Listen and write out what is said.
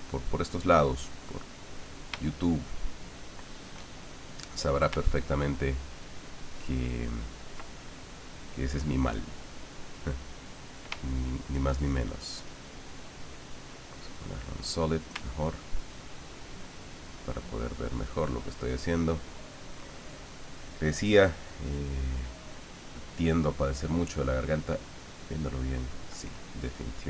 por estos lados, por YouTube, sabrá perfectamente que ese es mi mal, ni más ni menos. Vamos a ponerlo en solid mejor, para poder ver mejor lo que estoy haciendo. Te decía, tiendo a padecer mucho de la garganta. Viéndolo bien, sí, definitivamente.